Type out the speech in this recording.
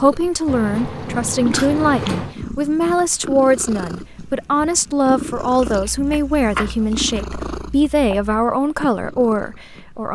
hoping to learn, trusting to enlighten, with malice towards none, but honest love for all those who may wear the human shape, be they of our own color or